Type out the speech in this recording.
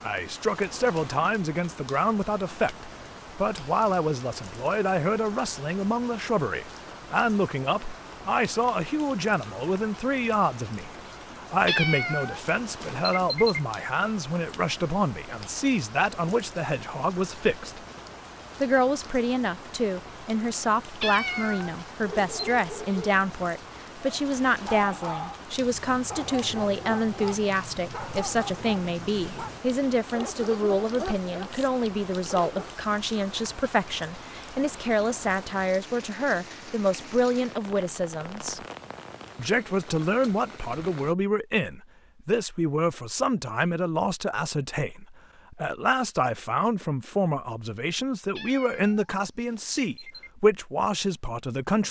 I struck it several times against the ground without effect, but while I was thus employed I heard a rustling among the shrubbery, and looking up, I saw a huge animal within 3 yards of me. I could make no defense, but held out both my hands when it rushed upon me, and seized that on which the hedgehog was fixed. The girl was pretty enough, too, in her soft black merino, her best dress in Downport, but she was not dazzling. She was constitutionally unenthusiastic, if such a thing may be. His indifference to the rule of opinion could only be the result of conscientious perfection, and his careless satires were to her the most brilliant of witticisms. The object was to learn what part of the world we were in. This we were for some time at a loss to ascertain. At last I found from former observations that we were in the Caspian Sea, which washes part of the country.